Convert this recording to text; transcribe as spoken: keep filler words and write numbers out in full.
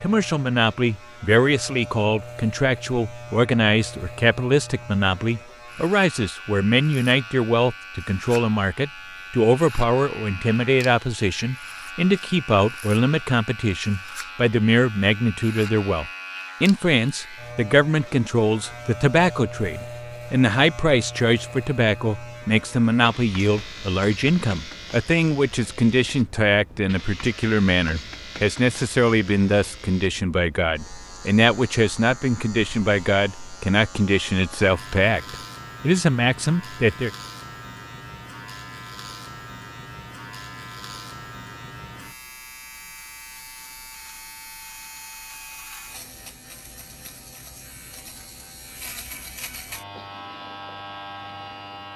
Commercial monopoly, variously called contractual, organized, or capitalistic monopoly, arises where men unite their wealth to control a market, to overpower or intimidate opposition, and to keep out or limit competition by the mere magnitude of their wealth. In France, the government controls the tobacco trade, and the high price charged for tobacco makes the monopoly yield a large income. A thing which is conditioned to act in a particular manner has necessarily been thus conditioned by God, and that which has not been conditioned by God cannot condition itself to act. It is a maxim that there